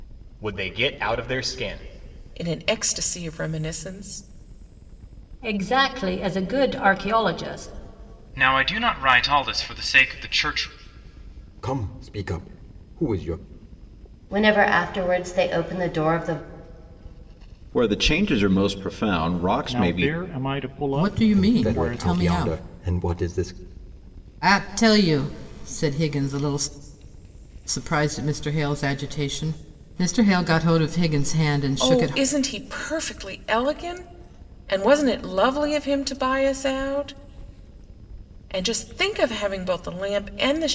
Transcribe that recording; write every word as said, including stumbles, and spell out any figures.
Would they get out of their skin? In an ecstasy of reminiscence. Exactly as a good archaeologist. Now I do not write all this for the sake of the church. Come, speak up. Who is your... Whenever afterwards they open the door of the... Where the changes are most profound, rocks now may be... There am I to pull up? What do you mean? Where, tell me out. And what is this? I tell you, said Higgins, a little surprised at Mister Hale's agitation. Mister Hale got hold of Higgins' hand and shook oh, it. Oh, isn't he perfectly elegant? And wasn't it lovely of him to buy us out? And just think of having both the lamp and the